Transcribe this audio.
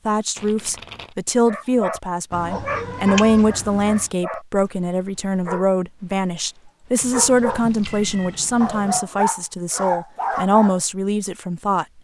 thatched roofs, the tilled fields passed by, and the way in which the landscape, broken at every turn of the road, vanished. This is a sort of contemplation which sometimes suffices to the soul, and almost relieves it from thought.